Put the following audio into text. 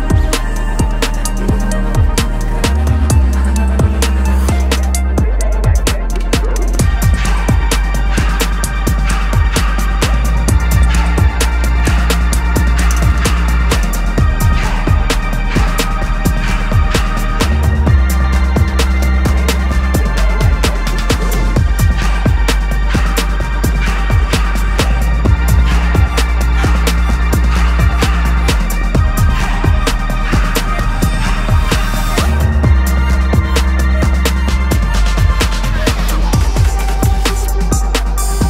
(no speech)